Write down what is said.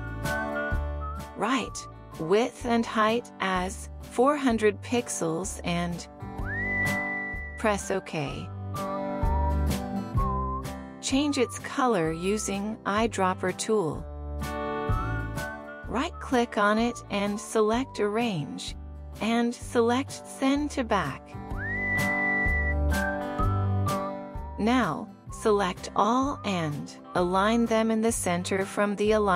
Right, width and height as 400 pixels and press OK. Change its color using eyedropper tool. Right-click on it and select Arrange, and select Send to Back. Now, select all and align them in the center from the alignment.